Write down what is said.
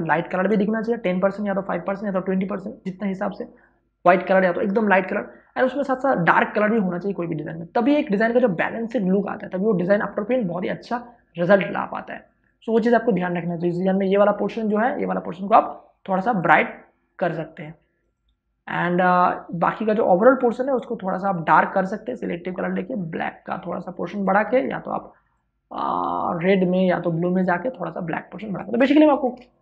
Light colour भी दिखना चाहिए 10% या तो 5% या तो 20% जितना हिसाब से, व्हाइट कलर या तो एकदम लाइट कलर, एंड उसमें साथ साथ डार्क कलर भी होना चाहिए कोई भी डिज़ाइन में, तभी एक डिज़ाइन का जो बैलेंस्ड लुक आता है, तभी वो डिज़ाइन आफ्टर पेंट बहुत ही अच्छा रिजल्ट ला पाता है। सो वो चीज़ आपको ध्यान रखना चाहिए। डिज़ाइन में ये वाला पोर्शन जो है, ये वाला पोर्शन को आप थोड़ा सा ब्राइट कर सकते हैं, एंड बाकी का जो ओवरऑल पोर्शन है उसको थोड़ा सा आप डार्क कर सकते हैं सिलेक्टिव कलर लेके, ब्लैक का थोड़ा सा पोर्शन बढ़ा के, या तो आप रेड में या तो ब्लू में जाके थोड़ा सा ब्लैक पोर्शन बढ़ा के। तो बेसिकली मैं आपको